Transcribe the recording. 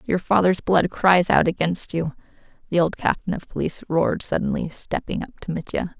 Your father's blood cries out against you," the old captain of police roared suddenly, stepping up to Mitya.